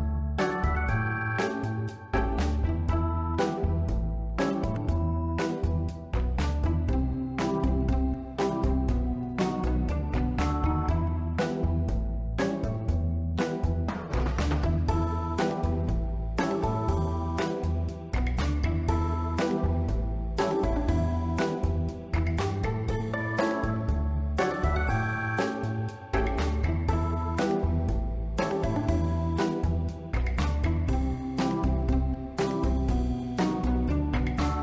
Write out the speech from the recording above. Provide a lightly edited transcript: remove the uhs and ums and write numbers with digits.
(no speech)